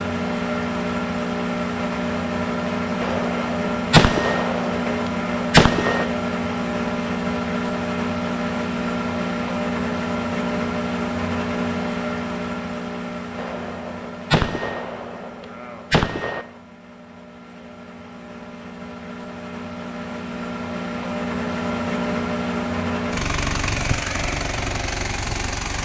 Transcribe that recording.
(no speech)